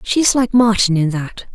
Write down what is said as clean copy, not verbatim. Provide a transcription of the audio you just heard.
She's like Martin in that.